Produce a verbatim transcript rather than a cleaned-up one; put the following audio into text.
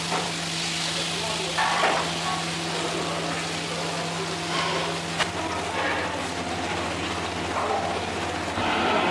(no speech)